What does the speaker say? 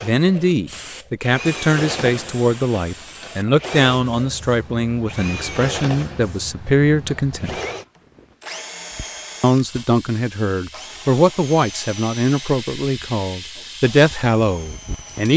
Then indeed the captive turned his face toward the light, and looked down on the stripling with an expression that was superior to contempt. The sounds that Duncan had heard were what the whites have not inappropriately called the death hallo, and